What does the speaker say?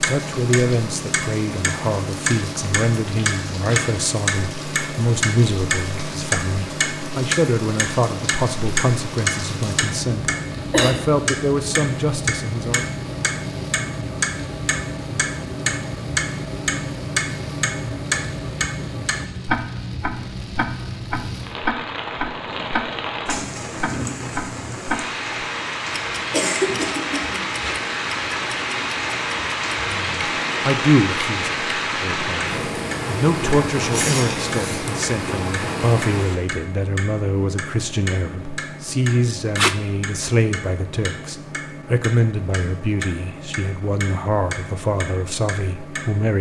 What were the events that preyed on the heart of Felix and rendered him, when I first saw him, the most miserable of his family? I shuddered when I thought of the possible consequences of my consent, but I felt that there was some justice in his argument. I do refuse it, I replied. No torture shall ever extort consent from her. Buffy related that her mother was a Christian Arab, seized and made a slave by the Turks. Recommended by her beauty, she had won the heart of the father of Safi, who married